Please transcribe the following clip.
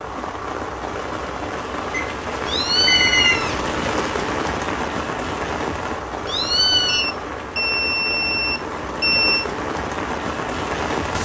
(no speech)